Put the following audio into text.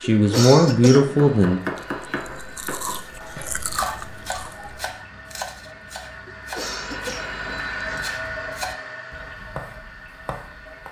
She was more beautiful than...